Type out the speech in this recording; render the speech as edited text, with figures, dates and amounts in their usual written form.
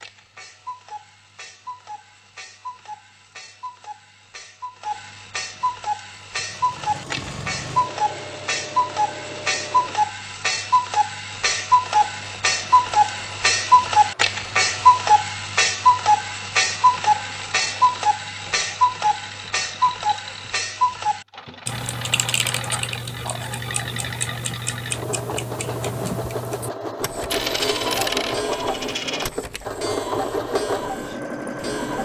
(no speech)